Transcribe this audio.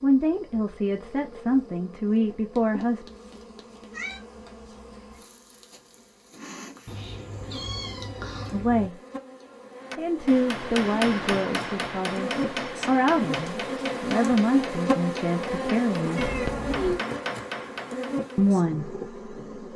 When Dame Ilse had set something to eat before her husband, away into the wide woods his father, or out of it, wherever might be chance to carry him. 1.